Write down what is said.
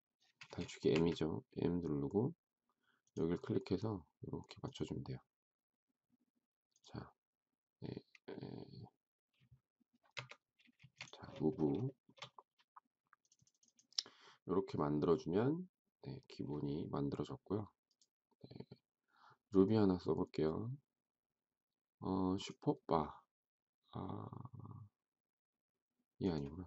단축키 M이죠. M 누르고 여기를 클릭해서 이렇게 맞춰주면 돼요. 자, 자, 무브 이렇게 만들어주면 기본이 만들어졌고요. 루비 하나 써볼게요. 슈퍼바 이 아니구나.